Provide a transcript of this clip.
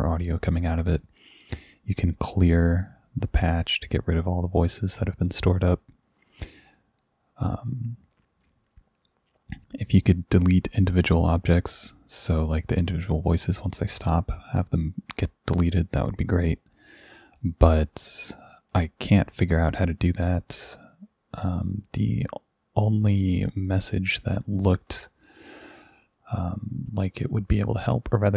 audio coming out of it. You can clear the patch to get rid of all the voices that have been stored up. If you could delete individual objects, so like the individual voices, once they stop, have them get deleted, that would be great. But I can't figure out how to do that. The only message that looked like it would be able to help, or rather